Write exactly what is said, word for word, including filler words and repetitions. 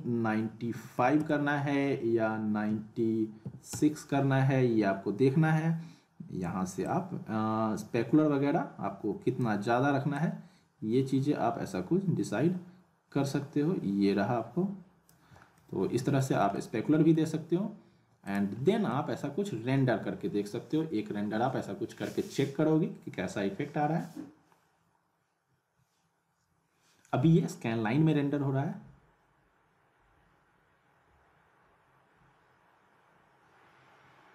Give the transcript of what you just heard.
पचानवे करना है या छियानवे करना है, ये आपको देखना है। यहाँ से आप स्पेकुलर वगैरह आपको कितना ज़्यादा रखना है, ये चीज़ें आप ऐसा कुछ डिसाइड कर सकते हो। ये रहा आपको, तो इस तरह से आप स्पेकुलर भी दे सकते हो एंड देन आप ऐसा कुछ रेंडर करके देख सकते हो। एक रेंडर आप ऐसा कुछ करके चेक करोगे कि कैसा इफेक्ट आ रहा है। अभी ये स्कैन लाइन में रेंडर हो रहा है।